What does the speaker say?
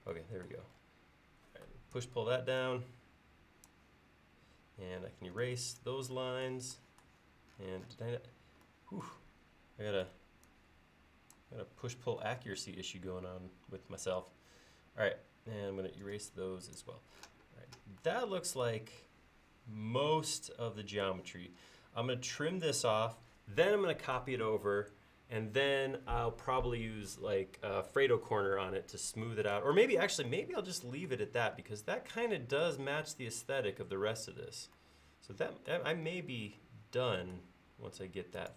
Okay, there we go. All right, push pull that down, and I can erase those lines. And I got a push pull accuracy issue going on with myself. All right, and I'm going to erase those as well. All right, that looks like most of the geometry. I'm going to trim this off, then I'm going to copy it over, and then I'll probably use like a Fredo corner on it to smooth it out. Or maybe I'll just leave it at that, because that kind of does match the aesthetic of the rest of this. So that I may be done once I get that